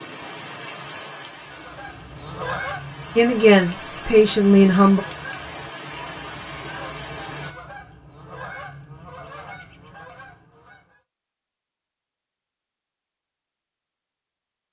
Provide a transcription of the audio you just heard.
In again, patiently and humble.